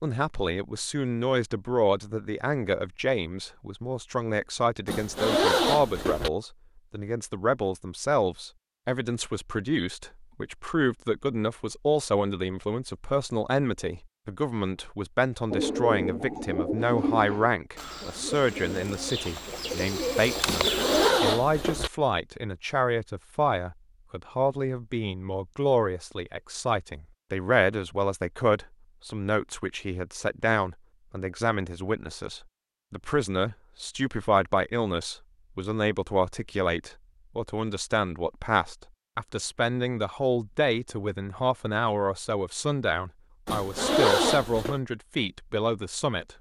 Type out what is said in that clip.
Unhappily, it was soon noised abroad that the anger of James was more strongly excited against those who harboured rebels than against the rebels themselves. Evidence was produced which proved that Goodenough was also under the influence of personal enmity. The government was bent on destroying a victim of no high rank, a surgeon in the city named Bateman. Elijah's flight in a chariot of fire could hardly have been more gloriously exciting. They read, as well as they could, some notes which he had set down, and examined his witnesses. The prisoner, stupefied by illness, was unable to articulate or to understand what passed. After spending the whole day to within half an hour or so of sundown, I was still several hundred feet below the summit,